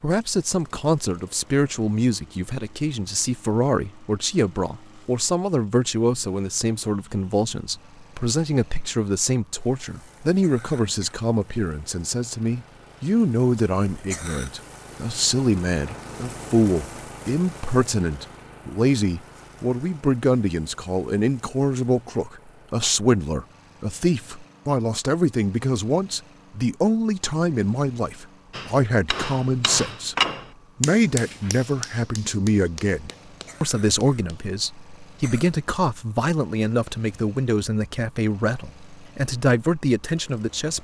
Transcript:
Perhaps at some concert of spiritual music you've had occasion to see Ferrari, or Chiabra, or some other virtuoso in the same sort of convulsions, presenting a picture of the same torture. Then he recovers his calm appearance and says to me, "You know that I'm ignorant, a silly man, a fool, impertinent, lazy, what we Burgundians call an incorrigible crook, a swindler, a thief. I lost everything because once, the only time in my life, I had common sense. May that never happen to me again." Of course, of this organ of his, he began to cough violently enough to make the windows in the cafe rattle, and to divert the attention of the chess